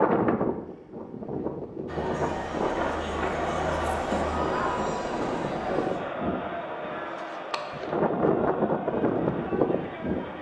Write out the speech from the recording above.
(no speech)